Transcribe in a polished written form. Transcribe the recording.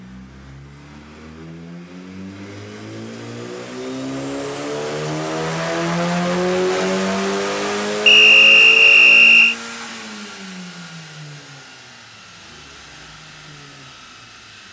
(no speech)